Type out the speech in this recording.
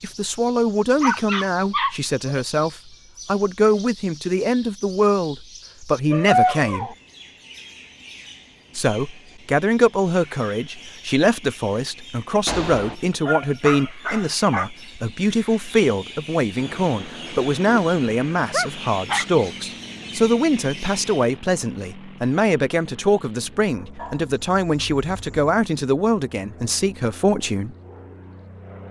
"If the swallow would only come now," she said to herself, "I would go with him to the end of the world." But he never came. So, gathering up all her courage, she left the forest and crossed the road into what had been, in the summer, a beautiful field of waving corn, but was now only a mass of hard stalks. So the winter passed away pleasantly, and Maya began to talk of the spring and of the time when she would have to go out into the world again and seek her fortune.